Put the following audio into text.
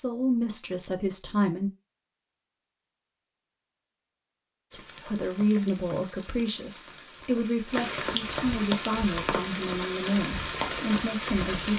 sole mistress of his time and whether reasonable or capricious, it would reflect eternal dishonor upon him among the men, and make him the